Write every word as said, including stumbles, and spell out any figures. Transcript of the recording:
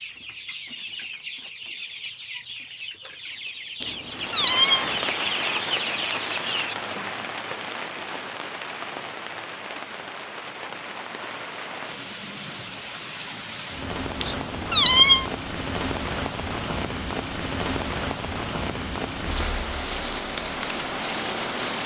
(no speech)